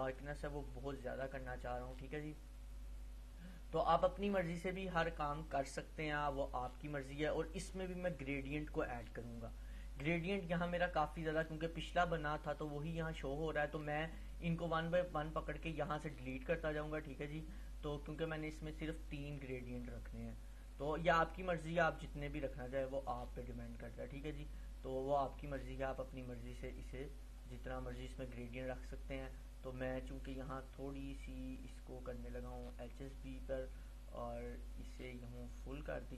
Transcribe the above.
Darkness है वो बहुत ज़्यादा करना चाह रहा हूँ, ठीक है जी। तो आप अपनी मर्जी से भी हर काम कर सकते हैं, वो आपकी मर्जी है। और इसमें भी मैं ग्रेडियंट को ऐड करूँगा। ग्रेडियंट यहाँ मेरा काफ़ी ज़्यादा, क्योंकि पिछला बना था तो वही यहाँ शो हो रहा है, तो मैं इनको 1 बाय 1 पकड़ के यहाँ से डिलीट करता जाऊँगा, ठीक है जी। तो क्योंकि मैंने इसमें सिर्फ 3 ग्रेडियंट रखने हैं, तो या आपकी मर्जी है, आप जितने भी रखना चाहे वो आप पे डिपेंड करता है, ठीक है जी। तो वो आपकी मर्जी है, आप अपनी मर्जी से इसे जितना मर्जी इसमें ग्रेडियंट रख सकते हैं। तो मैं चूँकि यहाँ थोड़ी सी इसको करने लगा हूँ HSB पर और इसे यूँ फुल कर दी